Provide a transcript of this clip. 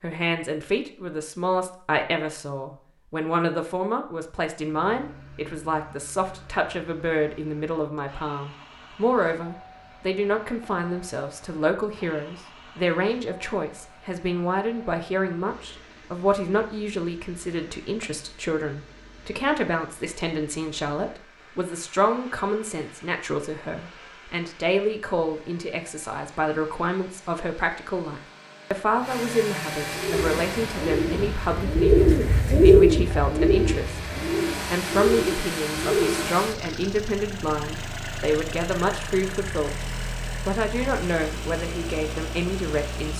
Her hands and feet were the smallest I ever saw. When one of the former was placed in mine, it was like the soft touch of a bird in the middle of my palm. Moreover, they do not confine themselves to local heroes. Their range of choice has been widened by hearing much of what is not usually considered to interest children. To counterbalance this tendency in Charlotte was the strong common sense natural to her, and daily called into exercise by the requirements of her practical life. Her father was in the habit of relating to them many public news in which he felt an interest, and from the opinions of his strong and independent mind, they would gather much food for thought. But I do not know whether he gave them any direct instruction.